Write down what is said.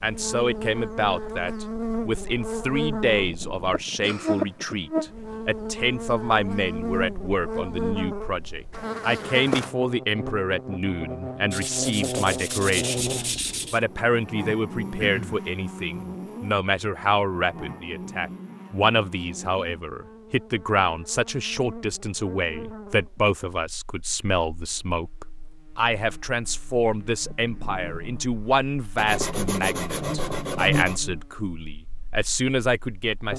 And so it came about that, within 3 days of our shameful retreat, 1/10 of my men were at work on the new project. I came before the Emperor at noon and received my decorations, but apparently they were prepared for anything, no matter how rapid the attack. One of these, however, hit the ground such a short distance away that both of us could smell the smoke. I have transformed this empire into one vast magnet, I answered coolly. As soon as I could get my